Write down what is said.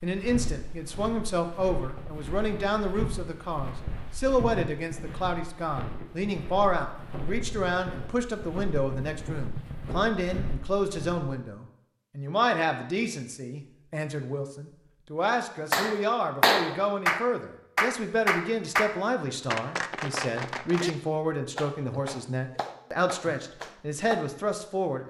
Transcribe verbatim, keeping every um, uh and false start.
In an instant, he had swung himself over and was running down the roofs of the cars, silhouetted against the cloudy sky, leaning far out. He reached around and pushed up the window of the next room, climbed in and closed his own window. "And you might have the decency," answered Wilson, "to ask us who we are before you go any further." "Guess we'd better begin to step lively, Star," he said, reaching forward and stroking the horse's neck. Outstretched, and his head was thrust forward